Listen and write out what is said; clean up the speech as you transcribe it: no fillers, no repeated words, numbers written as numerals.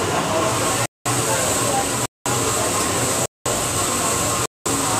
(no speech)